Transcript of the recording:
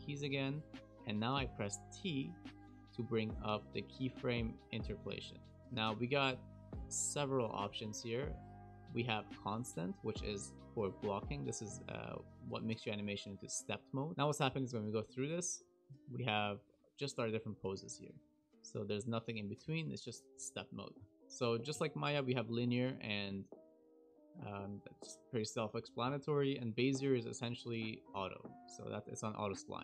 keys again, and now I press T to bring up the keyframe interpolation. Now we got several options here. We have constant, which is for blocking. This is what makes your animation into stepped mode. Now what's happening is when we go through this, we have just our different poses here. So there's nothing in between, it's just step mode. So just like Maya, we have linear, and that's pretty self-explanatory, and Bezier is essentially auto, so that it's on auto spline.